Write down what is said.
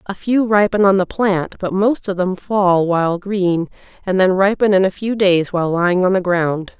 A few ripen on the plant, but most of them fall while green and then ripen in a few days while lying on the ground.